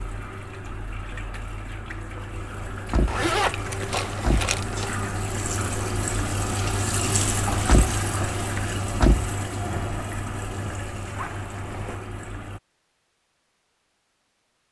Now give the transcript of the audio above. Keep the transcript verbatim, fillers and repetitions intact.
(no speech)